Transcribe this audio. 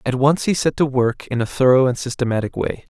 At once he set to work in a thorough and systematic way.